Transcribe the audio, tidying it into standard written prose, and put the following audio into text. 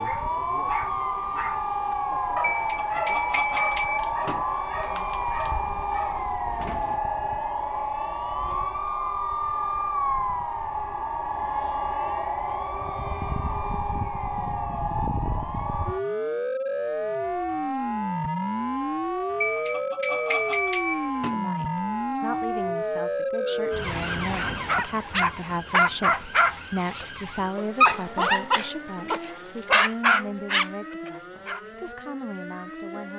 Not leaving themselves a good shirt to wear in the morning, the captain has to have from the ship. Next, the salary of the carpenter or shipwright, who cleaned, mended, and rigged the vessel. This commonly amounts to